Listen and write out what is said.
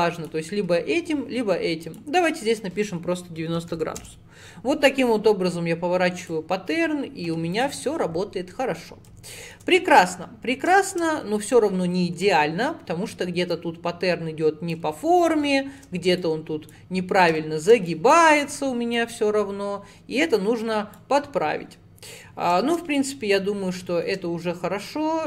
важно, то есть либо этим, либо этим. Давайте здесь напишем просто 90 градусов. Вот таким вот образом я поворачиваю паттерн, и у меня все работает хорошо. Прекрасно, прекрасно, но все равно не идеально, потому что где-то тут паттерн идет не по форме, где-то он тут неправильно загибается у меня все равно, и это нужно подправить. Ну, в принципе, я думаю, что это уже хорошо.